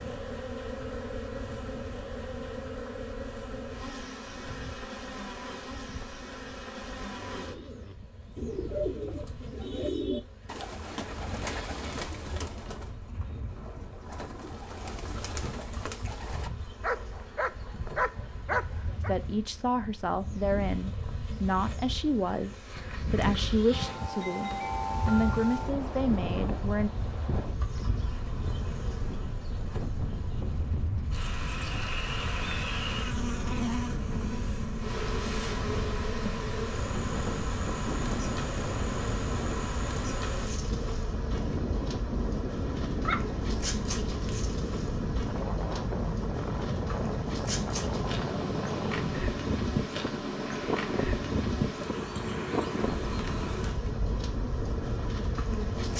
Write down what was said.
That each saw herself therein, not as she was, but as she wished to be, and the grimaces they made were